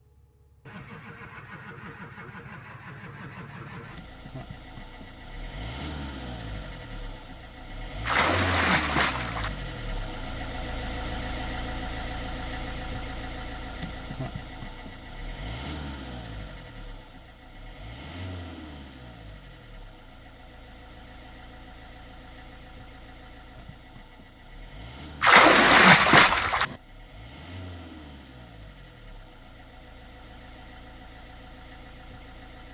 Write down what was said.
(no speech)